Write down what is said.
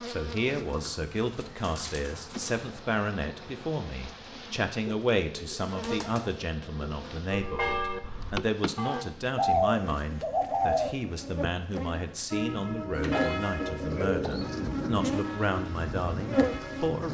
So here was Sir Gilbert Carstairs, 7th Baronet, before me, chatting away to some of the other gentlemen of the neighbourhood, and there was not a doubt in my mind that he was the man whom I had seen on the road the night of the murder. Not look round, my darling, for a